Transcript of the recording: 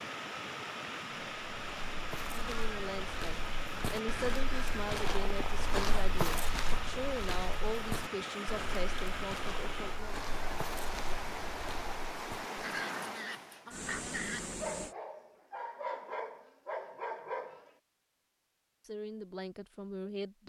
Even in a landslide. And he suddenly smiled again at his strange idea. Surely now all these questions of taste and comfort are forgotten. Tearing the blanket from her head,